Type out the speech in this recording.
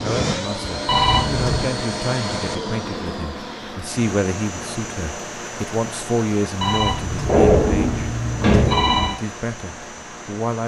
However, master, you have plenty of time to get acquainted with him and see whether he will suit her. It wants 4 years and more to his being of age. It is better, for while I